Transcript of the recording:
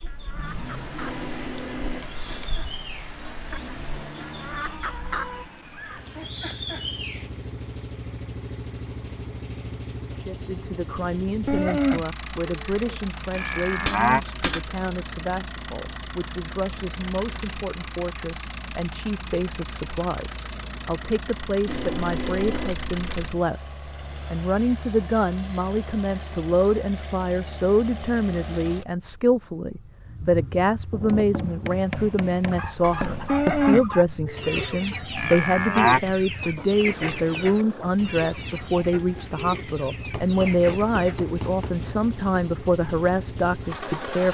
Shifted to the Crimean Peninsula, where the British and French laid siege to the town of Sevastopol, which was Russia's most important fortress and chief base of supplies. I'll take the place that my brave husband has left. And running to the gun, Molly commenced to load and fire so determinedly and skillfully that a gasp of amazement ran through the men that saw her. At field dressing stations, they had to be carried for days with their wounds undressed before they reached the hospital, and when they arrived, it was often some time before the harassed doctors could care